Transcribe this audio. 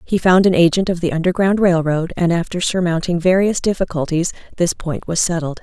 He found an agent of the Underground Railroad, and after surmounting various difficulties, this point was settled.